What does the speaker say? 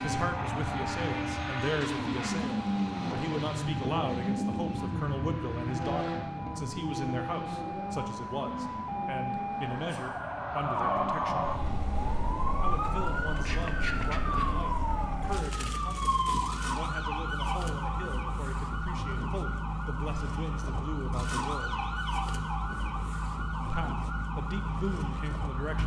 His heart was with the assailants, and theirs with the assailed, but he would not speak aloud against the hopes of Colonel Woodville and his daughter, since he was in their house, such as it was, and, in a measure, under their protection. How it filled one's lungs and brought with it life, courage, and confidence. One had to live in a hole in a hill before he could appreciate fully the blessed winds that blew about the world. Tap, a deep boom came from the direction